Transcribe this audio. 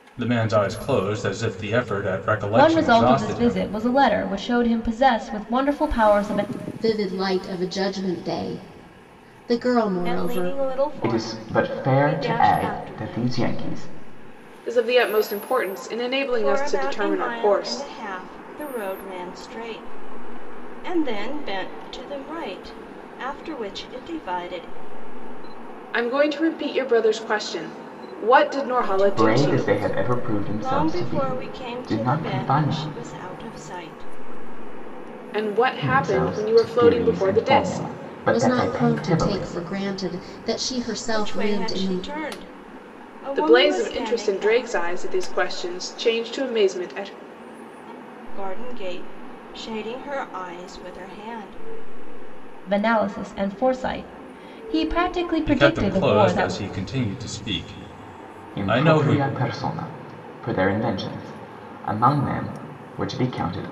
The man's eyes closed as if the effort at recollection exhausted him. One result of this visit was a letter which showed him possessed with wonderful powers of a vivid light of a judgment day. The girl, moreover, it is but fair to add that these Yankees is of the utmost importance in enabling us to determine our course. For about a mile and a half, the road ran straight, and then bent to the right, after which it divided. I'm going to repeat your brother's question. What did Norhala do to you? Brave as they had ever proved themselves to be, did not confine them. She was out of sight. And what happened when you were floating before the disc? It was not prone to take for granted that she herself lived in the... The blaze of interest in Drake's eyes at these questions changed to amazement at her garden gate, shading her eyes with her hand. Analysis and foresight. He practically predicted the war that... as he continued to speak. I know who... persona, for their inventions. Among them were to be counted